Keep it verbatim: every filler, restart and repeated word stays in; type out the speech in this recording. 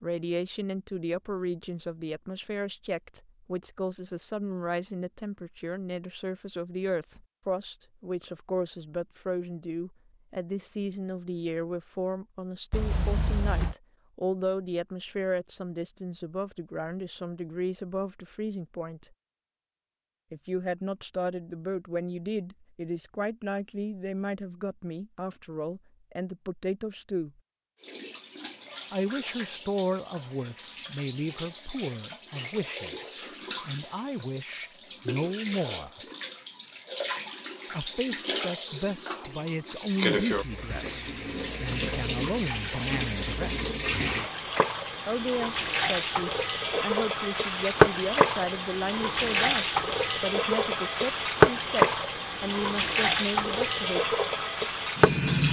Radiation into the upper regions of the atmosphere is checked, which causes a sudden rise in the temperature near the surface of the Earth. Frost, which of course is but frozen dew, at this season of the year will form on a still autumn night, although the atmosphere at some distance above the ground is some degrees above the freezing point. If you had not started the boat when you did, it is quite likely they might have got me, after all, and the potatoes too. I wish her store of words may leave her poor of wishes, and I wish no more. A face that's best by its own beauty dressed, and can alone command the rest. Oh dear, said she, I hoped we should get to the other side of the line before dark, but if not it is set, it is set, and we must just make the best of it.